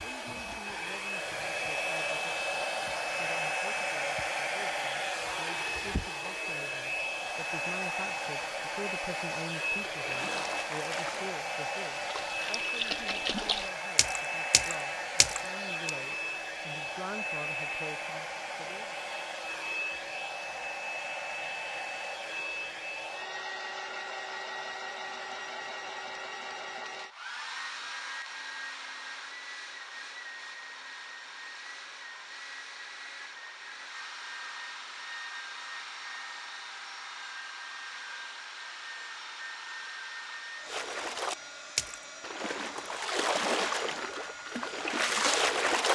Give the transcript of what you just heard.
that was manufactured before the present owner's people here or ever saw it before. After looking at the corner of their head above the glass and finally realised that his grandfather had told him that it